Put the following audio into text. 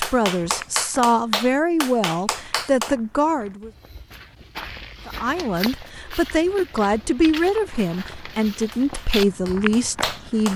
brothers saw very well that the guard was on the island, but they were glad to be rid of him and didn't pay the least heed